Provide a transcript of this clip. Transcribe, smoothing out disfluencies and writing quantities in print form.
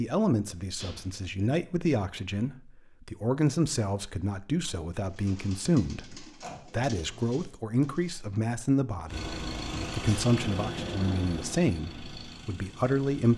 The elements of these substances unite with the oxygen. The organs themselves could not do so without being consumed. That is, growth or increase of mass in the body, the consumption of oxygen remaining the same, would be utterly impossible.